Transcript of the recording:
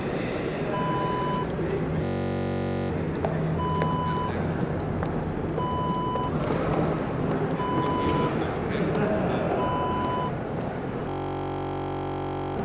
(no speech)